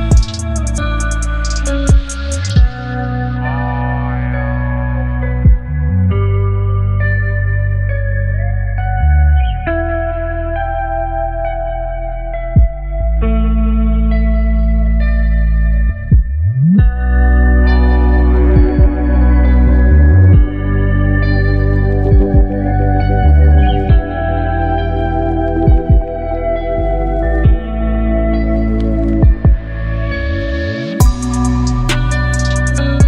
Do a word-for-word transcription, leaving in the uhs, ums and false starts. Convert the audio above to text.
(no speech)